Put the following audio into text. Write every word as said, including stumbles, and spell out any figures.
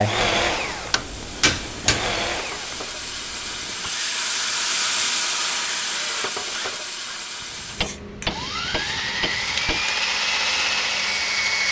(no speech)